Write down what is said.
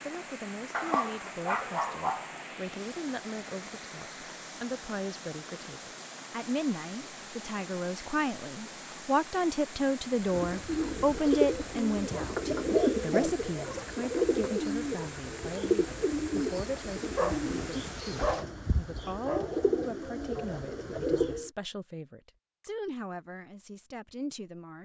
Fill up with a nicely made boiled custard, grate a little nutmeg over the top, and the pie is ready for table. At midnight the tiger rose quietly, walked on tiptoe to the door, opened it, and went out. The recipe was kindly given to her family by a lady who bore the title of Lady Two, and with all who have partaken of it, it is an especial favorite. Soon, however, as he stepped into the marsh,